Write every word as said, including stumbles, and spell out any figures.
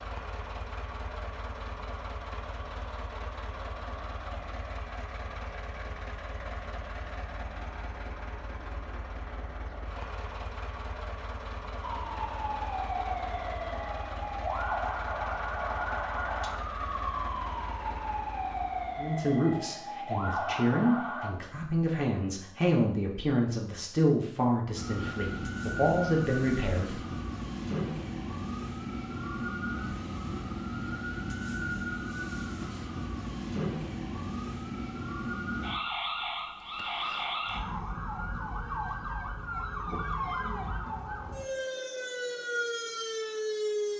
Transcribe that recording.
To roofs, and with cheering and clapping of hands hailed the appearance of the still far distant fleet. The walls had been repaired.